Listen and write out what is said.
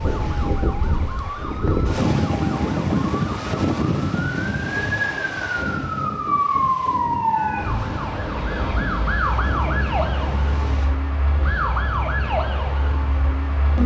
(no speech)